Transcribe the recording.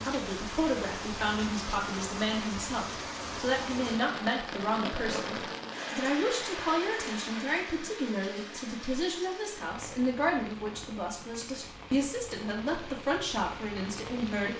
probably been photographed and found in his pocket is the man himself, so that he may have not met the wrong person. But I wish to call your attention very particularly to the position of this house in the garden of which the bust was. The assistant had left the front shop for an instant and heard